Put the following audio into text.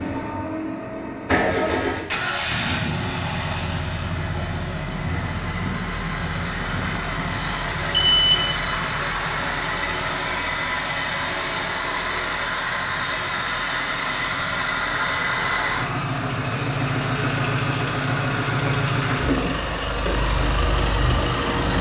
(no speech)